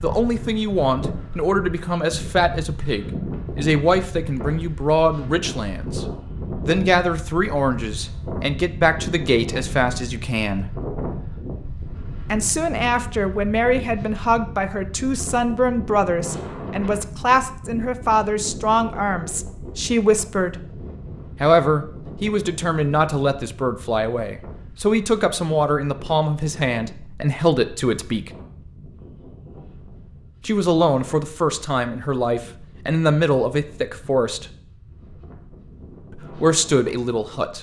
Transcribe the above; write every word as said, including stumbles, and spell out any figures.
The only thing you want, in order to become as fat as a pig, is a wife that can bring you broad, rich lands. Then gather three oranges, and get back to the gate as fast as you can. And soon after, when Mary had been hugged by her two sunburned brothers, and was clasped in her father's strong arms, she whispered. However, he was determined not to let this bird fly away, so he took up some water in the palm of his hand and held it to its beak. She was alone for the first time in her life, and in the middle of a thick forest, where stood a little hut.